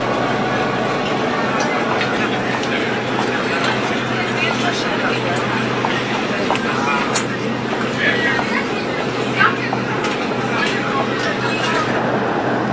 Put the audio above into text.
(no speech)